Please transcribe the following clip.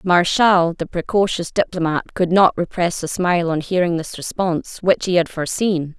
Marshal, the precocious diplomat, could not repress a smile on hearing this response, which he had foreseen.